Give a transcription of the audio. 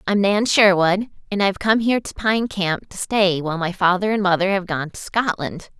I'm Nan Sherwood, and I've come here to Pine Camp to stay while my father and mother have gone to Scotland.